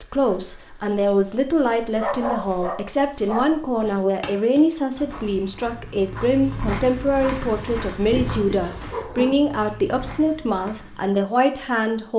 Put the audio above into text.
close, and there was little light left in the hall, except in one corner where a rainy sunset gleam struck a grim contemporary portrait of Mary Tudor, bringing out the obstinate mouth and the white hand